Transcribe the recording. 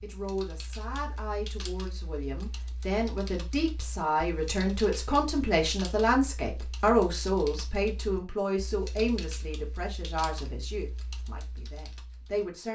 It rolled a sad eye towards William, then with a deep sigh returned to its contemplation of the landscape. Narrow souls, paid to employ so aimlessly the precious hours of his youth, might be they. They would certainly